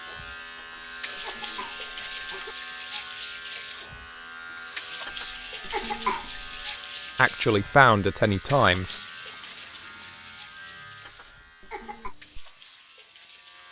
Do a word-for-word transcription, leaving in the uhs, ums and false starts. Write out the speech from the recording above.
Actually found at any times.